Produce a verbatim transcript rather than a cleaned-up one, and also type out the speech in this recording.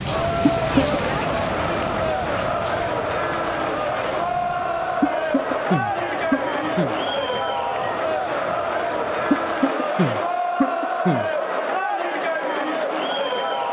Hmm.